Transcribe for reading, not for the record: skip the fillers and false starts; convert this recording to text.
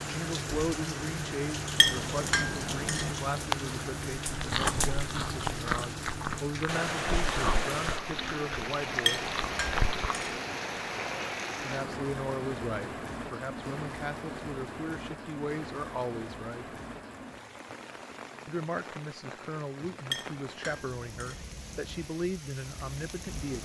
Shingles glow in the green shade. The reflection of the green glasses of the bookcase is the most down to fishing rods. Over the mantelpiece is a brown picture of the white horse. Perhaps Leonora was right. Perhaps Roman Catholics with their queer, shifty ways are always right. It remarked to Mrs. Colonel Wooten, who was chaperoning her, that she believed in an omnipotent deity.